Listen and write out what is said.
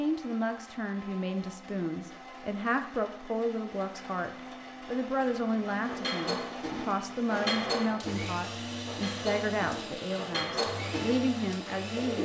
to the mug's turn to be made into spoons, it half broke poor little Gluck's heart, but the brothers only laughed at him, tossed the mug into the melting pot, and staggered out to the alehouse, leaving him, as usual,